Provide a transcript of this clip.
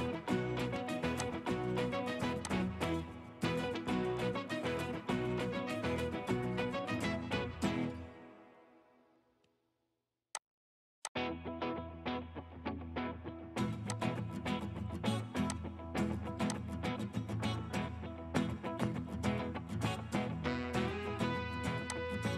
(no speech)